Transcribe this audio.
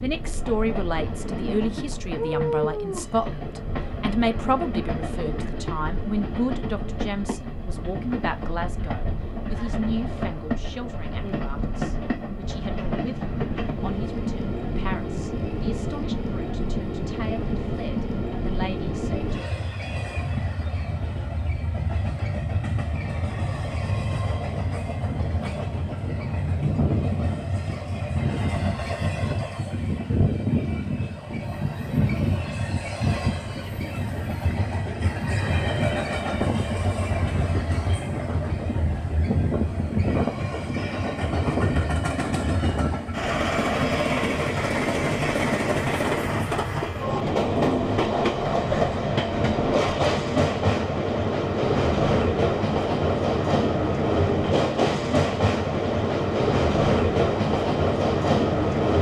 The next story relates to the early history of the umbrella in Scotland and may probably be referred to the time when good Dr. Jamieson was walking about Glasgow with his newfangled sheltering apparatus, which he had brought with him on his return from Paris. The astonished brute turned tail and fled, and the lady saved him.